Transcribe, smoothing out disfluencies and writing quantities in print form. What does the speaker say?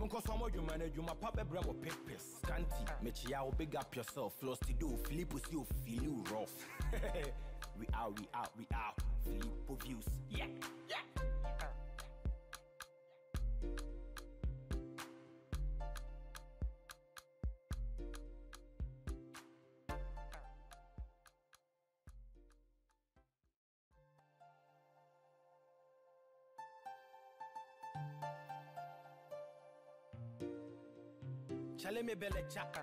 Because some of you manage you my papa brand with papers. Scanty, Mechia will big up yourself. Floss to do, Philippus you feel you rough. We are. Filippo views. Yeah. Chale me belle chaka.